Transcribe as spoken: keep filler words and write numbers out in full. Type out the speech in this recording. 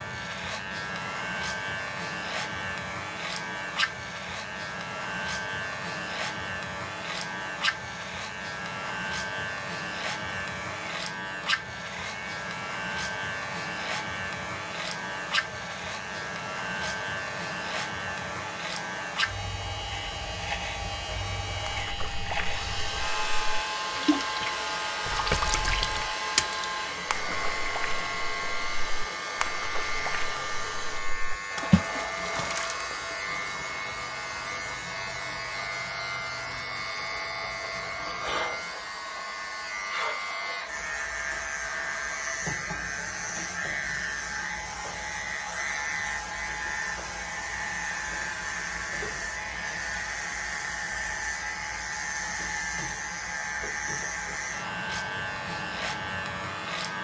(no speech)